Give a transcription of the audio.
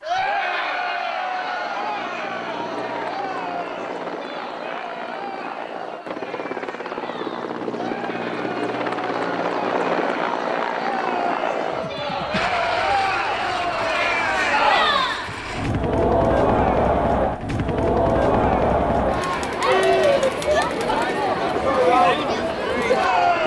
(no speech)